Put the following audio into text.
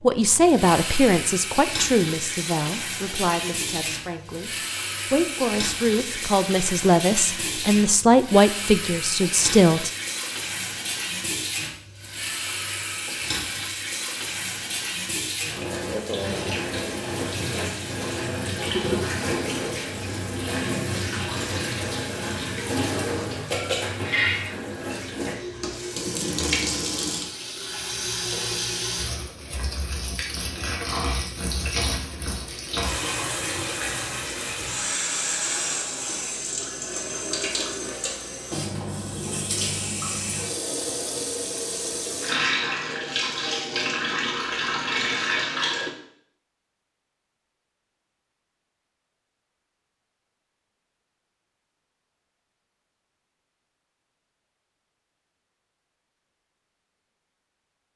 "What you say about appearance is quite true, Miss Duval," replied Miss Tebbs frankly. "Wait for us, Ruth," called Mrs. Levice, and the slight white figure stood still.